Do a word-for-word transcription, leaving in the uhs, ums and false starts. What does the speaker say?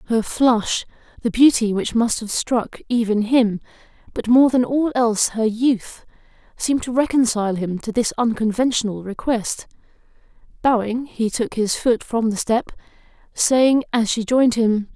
Her flush, the beauty which must have struck even him, but more than all else her youth, seemed to reconcile him to this unconventional request. Bowing, he took his foot from the step, saying as she joined him,